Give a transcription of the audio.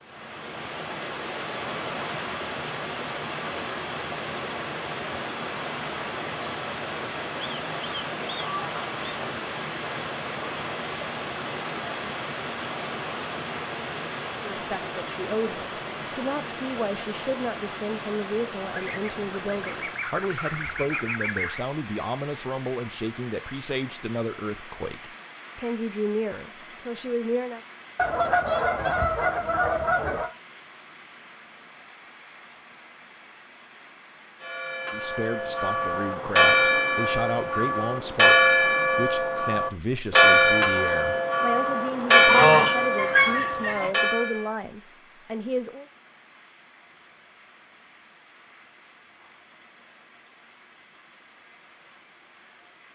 Respect that she owed him, could not see why she should not descend from the vehicle and enter the building. Hardly had he spoken than there sounded the ominous rumble and shaking that presaged another earthquake. Pansy drew nearer, till she was near enough. He spared to stalk the rude craft. They shot out great long sparks, which snapped viciously through the air. My Uncle Dean has appointed the creditors to meet tomorrow at the Golden Lion, and he is...